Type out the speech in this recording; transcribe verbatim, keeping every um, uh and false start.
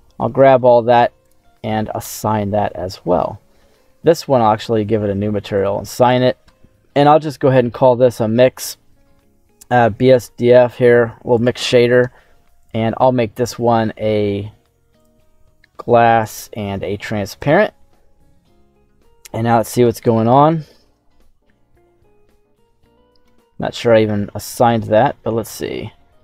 I'll grab all that and assign that as well. This one I'll actually give it a new material and assign it. And I'll just go ahead and call this a mix uh, B S D F here, a little mix shader. And I'll make this one a glass and a transparent. And now let's see what's going on. Not sure I even assigned that, but let's see.